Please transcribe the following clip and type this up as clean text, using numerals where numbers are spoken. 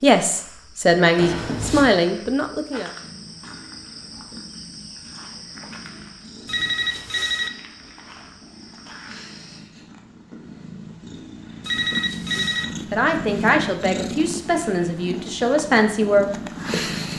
Yes, said Maggie, smiling but not looking up. But I think I shall beg a few specimens of you to show us fancy work.